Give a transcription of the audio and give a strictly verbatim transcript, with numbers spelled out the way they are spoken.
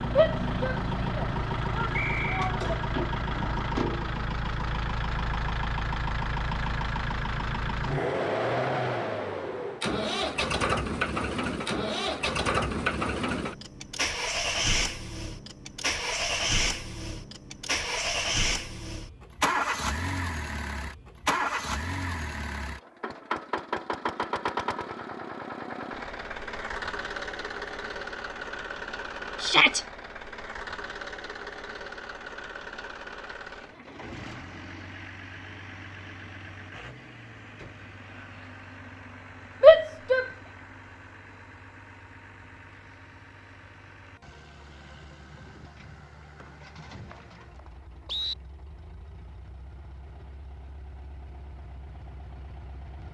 Shit! Mister